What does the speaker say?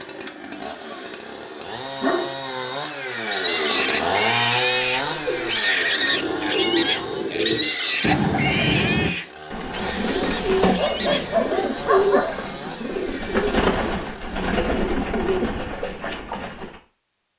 (no speech)